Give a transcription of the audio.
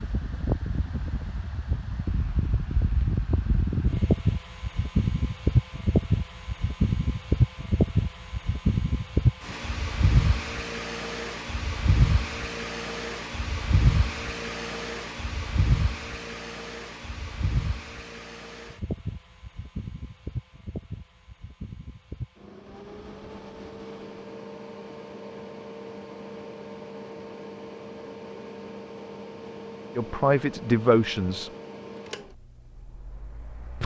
Your private devotions.